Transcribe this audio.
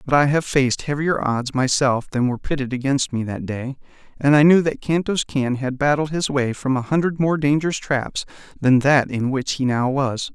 But I have faced heavier odds myself than were pitted against me that day, and I knew that Kantos Kan had battled his way from 100 more dangerous traps than that in which he now was.